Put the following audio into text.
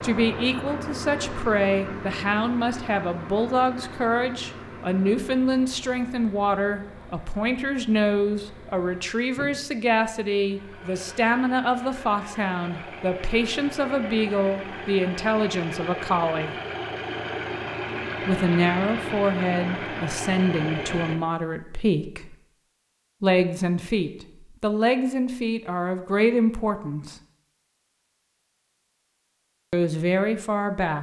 To be equal to such prey, the hound must have a bulldog's courage, a Newfoundland's strength in water, a pointer's nose, a retriever's sagacity, the stamina of the foxhound, the patience of a beagle, the intelligence of a collie. With a narrow forehead ascending to a moderate peak. Legs and feet. The legs and feet are of great importance. Goes very far back.